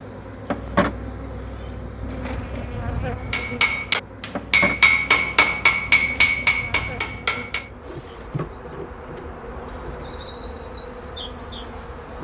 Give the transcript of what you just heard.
(no speech)